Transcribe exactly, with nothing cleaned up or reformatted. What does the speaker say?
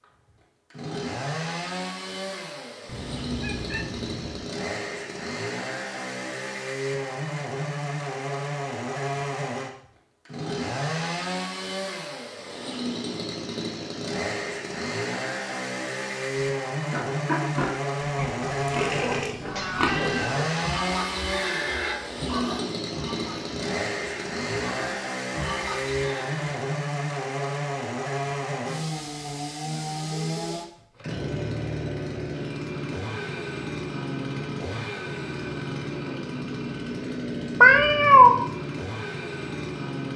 (no speech)